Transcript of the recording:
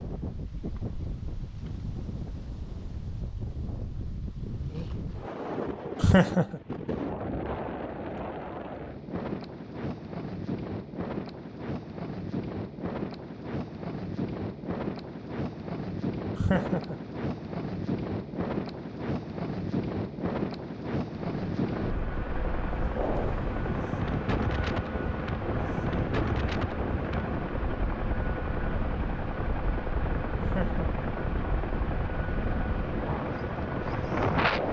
(no speech)